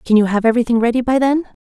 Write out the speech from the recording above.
Can you have everything ready by then?